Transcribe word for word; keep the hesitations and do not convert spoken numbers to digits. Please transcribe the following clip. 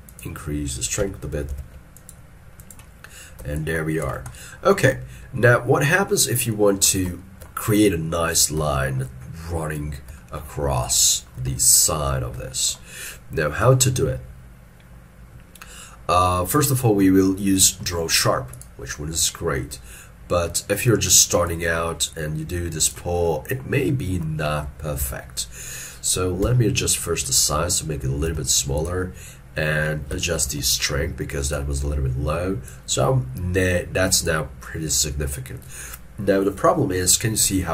increase the strength a bit. And there we are. Okay, now what happens if you want to create a nice line running across the side of this? Now, how to do it? Uh, first of all, we will use Draw Sharp, which one is great. But if you're just starting out and you do this pull, it may be not perfect. So let me adjust first the size to make it a little bit smaller, and adjust the strength because that was a little bit low. So that's now pretty significant. Now the problem is, can you see how